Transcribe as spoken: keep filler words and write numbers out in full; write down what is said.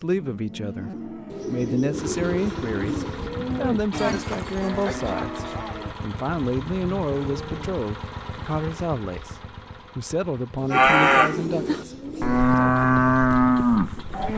leave of each other, made the necessary inquiries, found them satisfactory on both sides, and finally Leonora was betrothed to Carlos Lovelace, who settled upon her twenty thousand ducats.